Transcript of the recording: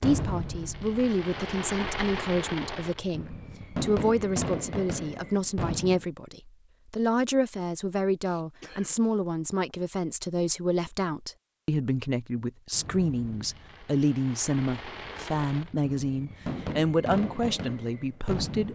These parties were really with the consent and encouragement of the king, to avoid the responsibility of not inviting everybody. The larger affairs were very dull, and smaller ones might give offence to those who were left out. He had been connected with Screenings, a leading cinema fan magazine, and would unquestionably be posted